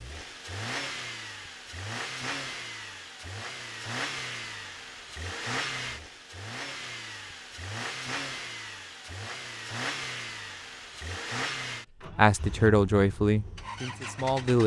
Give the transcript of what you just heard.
asked the turtle joyfully. Since a small village